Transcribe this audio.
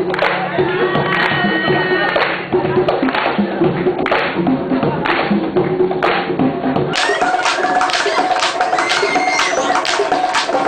(no speech)